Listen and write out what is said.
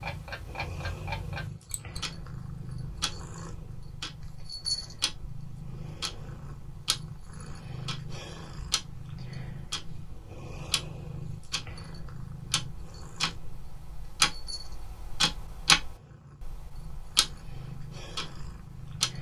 (no speech)